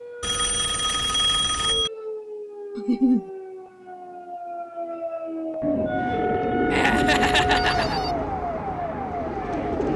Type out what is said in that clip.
(no speech)